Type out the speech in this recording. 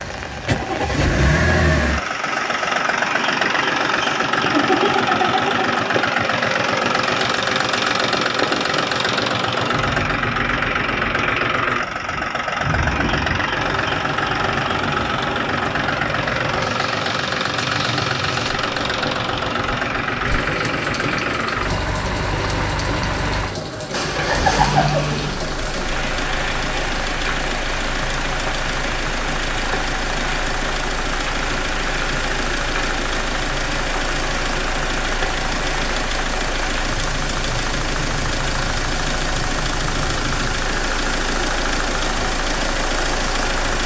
(no speech)